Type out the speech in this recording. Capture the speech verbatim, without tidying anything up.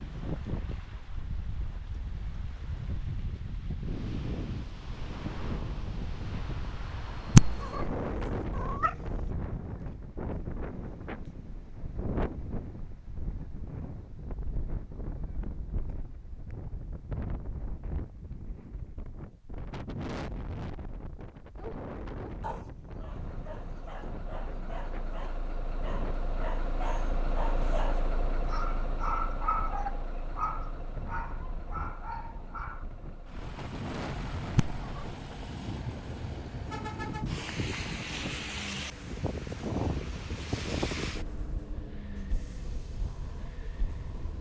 (no speech)